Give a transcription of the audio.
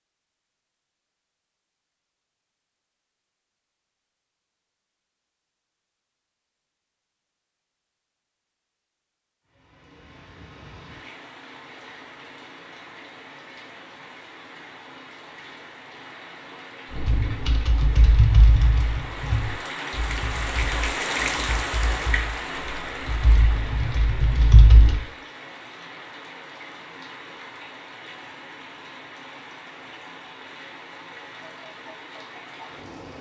(no speech)